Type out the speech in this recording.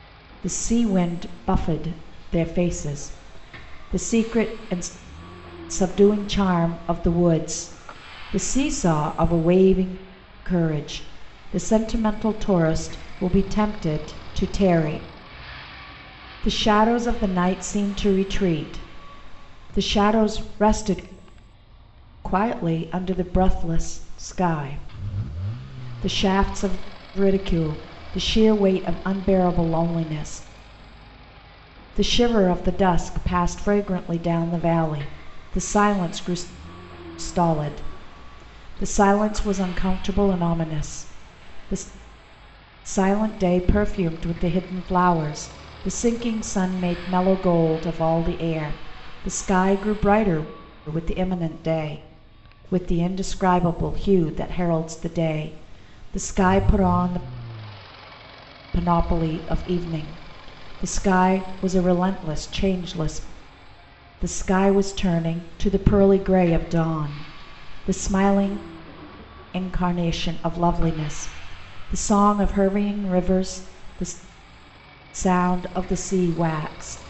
The sea wind buffeted their faces. The secret and subduing charm of the woods, the seesaw of a waving courage. The sentimental tourist will be tempted to tarry. The shadows of the night seemed to retreat. The shadows rested quietly under the breathless sky. The shafts of ridicule, the sheer weight of unbearable loneliness. The shiver of the dusk passed fragrantly down the valley. The silence grew stolid. The silence was uncomfortable and ominous. The silent day perfumed with the hidden flowers. The sinking sun made mellow gold of all the air. The sky grew brighter with the imminent day, with the indescribable hue that heralds the day. The sky put on the panoply of evening. The sky was a relentless, changeless. The sky was turning to the pearly gray of dawn, the smiling incarnation of loveliness. The song of hurrying rivers, the sound of the sea waxed.